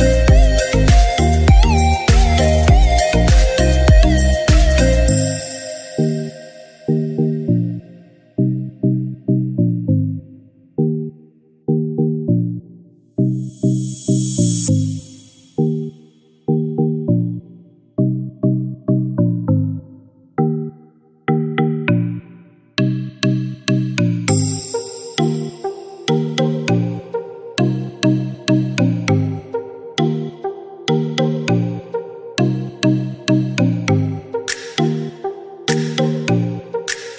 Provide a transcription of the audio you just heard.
(no speech)